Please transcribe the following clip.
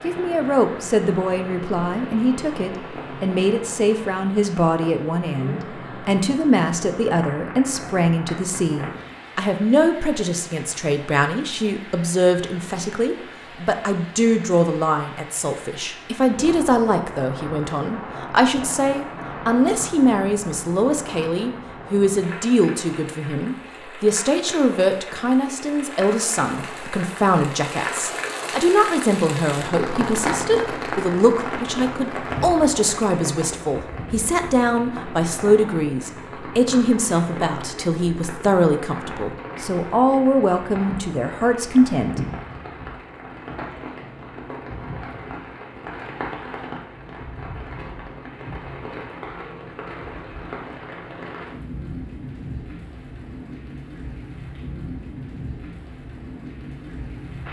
"Give me a rope," said the boy in reply, and he took it and made it safe round his body at one end and to the mast at the other, and sprang into the sea. "I have no prejudice against trade, Brownie," she observed emphatically, "but I do draw the line at saltfish." "If I did as I like, though," he went on, "I should say, unless he marries Miss Lois Cayley, who is a deal too good for him, the estate shall revert to Kynaston's eldest son, a confounded jackass. I do not resemble her, I hope," he persisted, with a look which I could almost describe as wistful. He sat down by slow degrees, edging himself about till he was thoroughly comfortable. So all were welcome to their heart's content.